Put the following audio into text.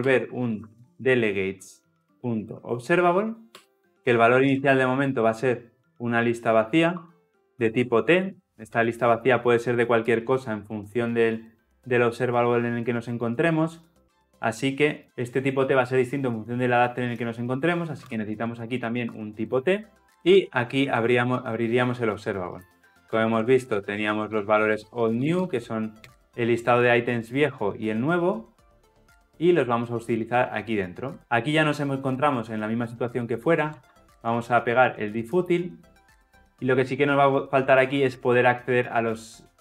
devolver un delegates.observable, que el valor inicial de momento va a ser una lista vacía de tipo t. Esta lista vacía puede ser de cualquier cosa en función del observable en el que nos encontremos. Así que este tipo t va a ser distinto en función del adapter en el que nos encontremos. Así que necesitamos aquí también un tipo t. Y aquí abriríamos el observable. Como hemos visto, teníamos los valores old new, que son el listado de ítems viejo y el nuevo. Y los vamos a utilizar aquí dentro. Aquí ya nos encontramos en la misma situación que fuera. Vamos a pegar el diff util. Y lo que sí que nos va a faltar aquí es poder acceder a los